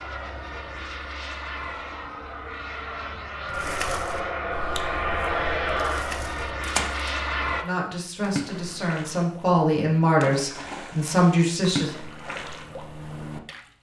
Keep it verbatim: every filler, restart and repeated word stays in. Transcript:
Not distressed to discern some folly in martyrs and some judicious